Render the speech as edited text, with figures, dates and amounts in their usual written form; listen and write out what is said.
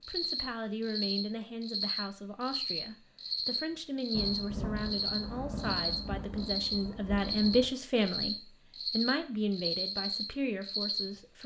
principality remained in the hands of the House of Austria. The French dominions were surrounded on all sides by the possessions of that ambitious family, and might be invaded by superior forces